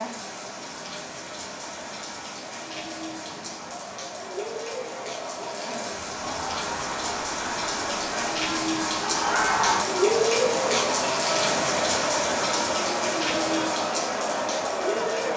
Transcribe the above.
(no speech)